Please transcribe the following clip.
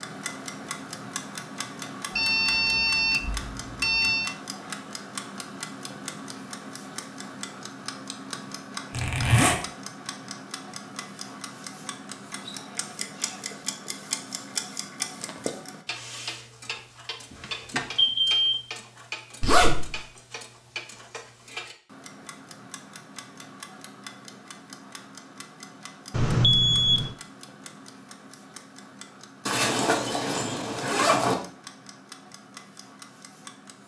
(no speech)